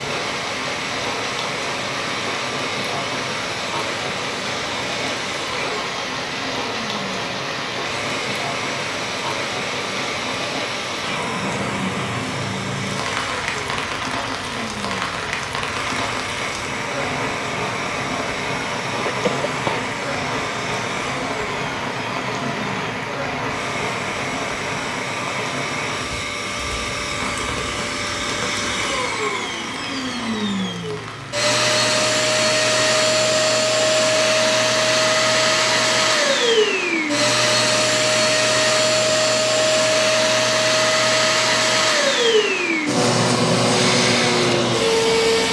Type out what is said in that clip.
(no speech)